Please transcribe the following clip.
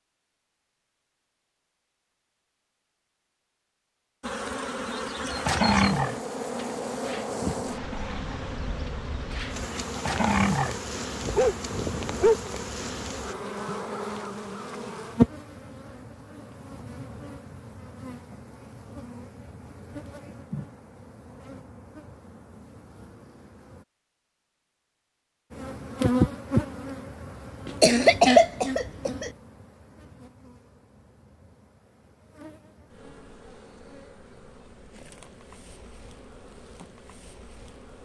(no speech)